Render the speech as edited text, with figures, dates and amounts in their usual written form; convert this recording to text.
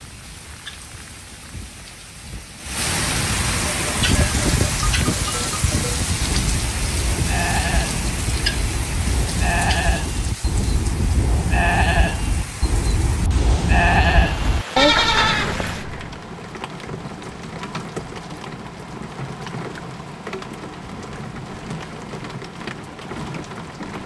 (no speech)